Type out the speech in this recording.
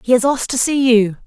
He has asked to see you.